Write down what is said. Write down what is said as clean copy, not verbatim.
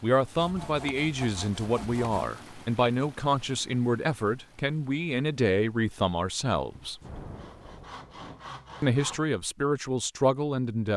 We are thumbed by the ages into what we are, and by no conscious inward effort can we in a day re-thumb ourselves. In a history of spiritual struggle and endeavor,